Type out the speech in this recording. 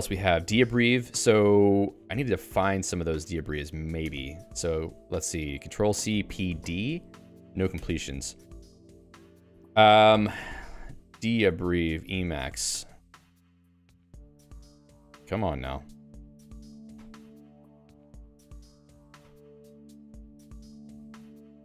we have Diabrieve. So I need to find some of those Diabrieves, maybe. So let's see. Control C, PD. No completions. Diabrieve, Emacs. Come on now.